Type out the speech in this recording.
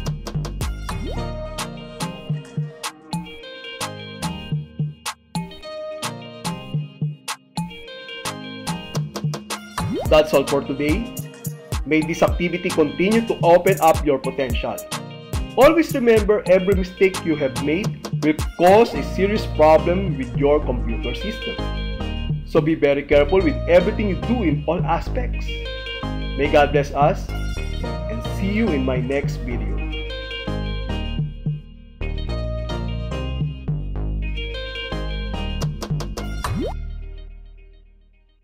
That's all for today. May this activity continue to open up your potential. Always remember, every mistake you have made will cause a serious problem with your computer system. So be very careful with everything you do in all aspects. May God bless us, and see you in my next video.